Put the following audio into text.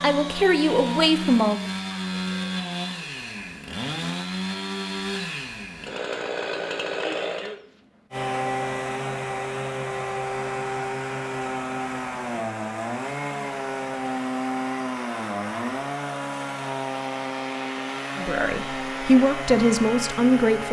I will carry you away from all. He worked at his most ungrateful